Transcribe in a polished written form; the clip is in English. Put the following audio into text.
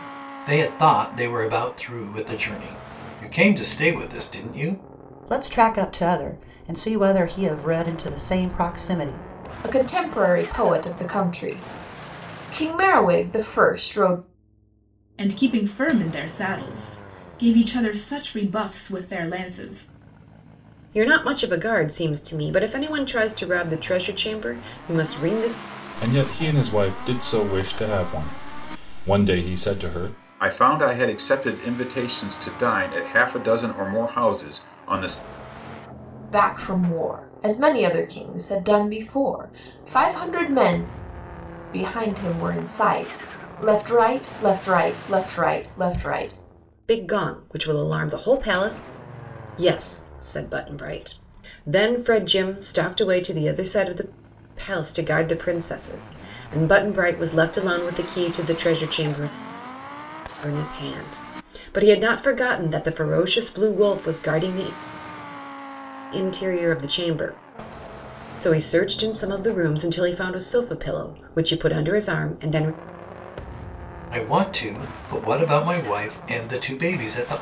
They had thought they were about through with the journey. You came to stay with us, didn't you? Let's track up t'other and see whether he have read into the same proximity. A contemporary poet of the country. King Merriwig the First rode, and keeping firm in their saddles, gave each other such rebuffs with their lances. You're not much of a guard, seems to me, but if anyone tries to rob the treasure chamber, you must ring this. And yet he and his wife did so wish to have one. One day he said to her, I found I had accepted invitations to dine at 6 or more houses on this back from war, as many other kings had done before. 500 men behind him were in sight. Left, right, left, right, left, right, left, right. Big gong, which will alarm the whole palace? Yes, said Button-Bright. Then Fred Jim stalked away to the other side of the palace to guard the princesses, and Button-Bright was left alone with the key to the treasure chamber in his hand. But he had not forgotten that the ferocious blue wolf was guarding the interior of the chamber. So he searched in some of the rooms until he found a sofa pillow, which he put under his arm, and then I want to, but what about my wife and the 2 babies at the